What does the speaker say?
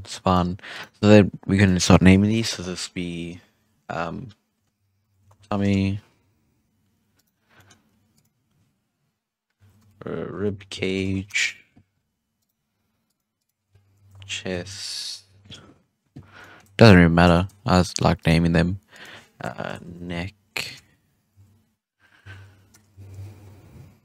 spawn. So then we can start naming these. So this will be tummy, rib cage, chest. Doesn't really matter. I just like naming them. Neck.